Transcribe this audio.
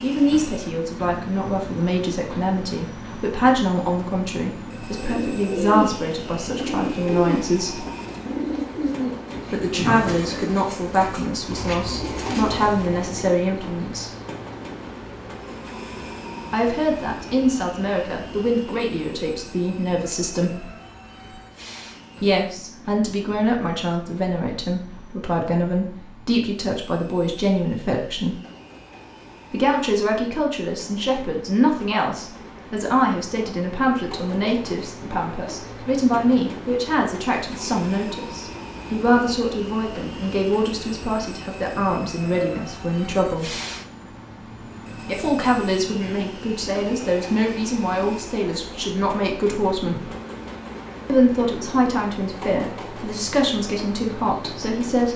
Even these petty ills of life could not ruffle the Major's equanimity, but Paganel, on the contrary, was perfectly exasperated by such trifling annoyances. But the travellers could not fall back on this resource, not having the necessary implements. I have heard that, in South America, the wind greatly irritates the nervous system. Yes, and to be grown up, my child, to venerate him, replied Glenarvan, deeply touched by the boy's genuine affection. The gauchos are agriculturists and shepherds, and nothing else, as I have stated in a pamphlet on the natives of the Pampas, written by me, which has attracted some notice. He rather sought to avoid them, and gave orders to his party to have their arms in readiness for any trouble. If all cavaliers wouldn't make good sailors, there is no reason why all sailors should not make good horsemen. Glenarvan thought it was high time to interfere, for the discussion was getting too hot, so he said,